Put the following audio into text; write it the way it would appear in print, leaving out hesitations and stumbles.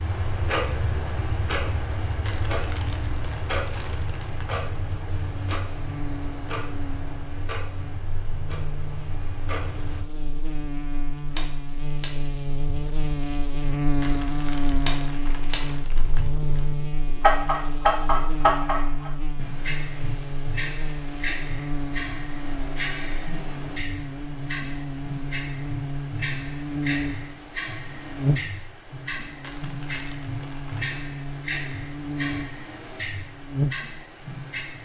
(no speech)